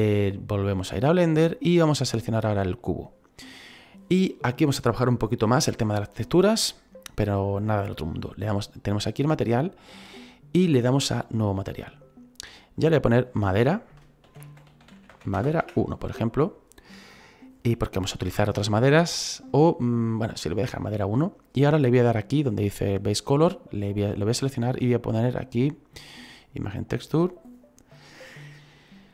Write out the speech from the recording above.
Volvemos a ir a Blender y vamos a seleccionar ahora el cubo. Y aquí vamos a trabajar un poquito más el tema de las texturas, pero nada del otro mundo. Tenemos aquí el material y le damos a nuevo material. Ya le voy a poner madera 1, por ejemplo. Y porque vamos a utilizar otras maderas, o bueno, sí, le voy a dejar madera 1. Y ahora le voy a dar aquí donde dice Base Color, lo voy a seleccionar y voy a poner aquí Imagen Texture.